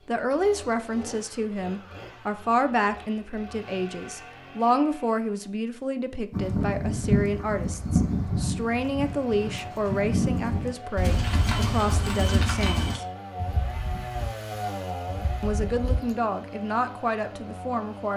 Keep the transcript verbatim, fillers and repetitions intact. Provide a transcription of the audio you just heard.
The earliest references to him are far back in the primitive ages, long before he was beautifully depicted by Assyrian artists, straining at the leash or racing after his prey across the desert sands. He was a good-looking dog, if not quite up to the form required